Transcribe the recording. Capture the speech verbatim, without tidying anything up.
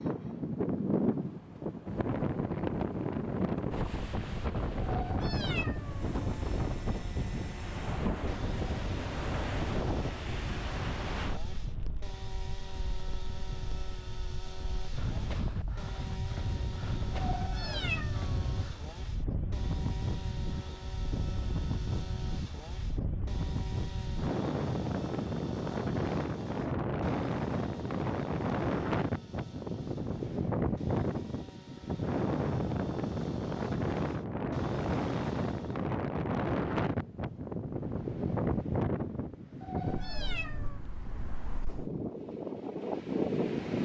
(no speech)